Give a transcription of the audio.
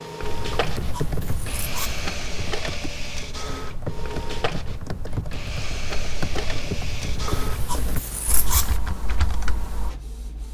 (no speech)